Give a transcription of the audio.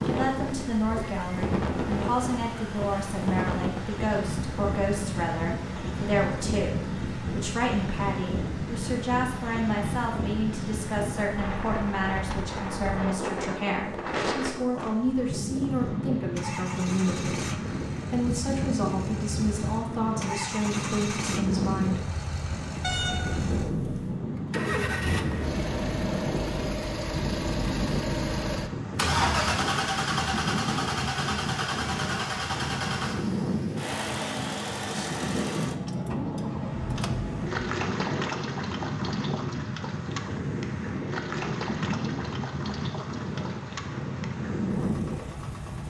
He led them to the north gallery, and pausing at the door, said merrily, "The ghost, or ghosts rather, for there were two," which frightened Patty, who Sir Jasper and myself meeting to discuss certain important matters which concerned Mr. Treherne. Henceforth I'll neither see nor think of Miss Franklin immediately. And with such resolve he dismissed all thoughts of a strange acquaintance from his mind.